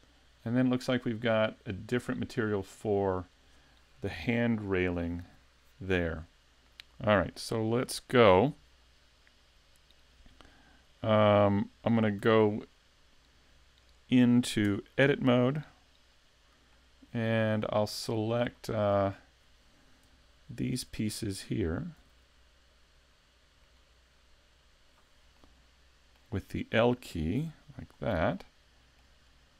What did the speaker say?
And then it looks like we've got a different material for the hand railing there. All right, so let's go. I'm going to go into edit mode, and I'll select these pieces here with the L key, like that.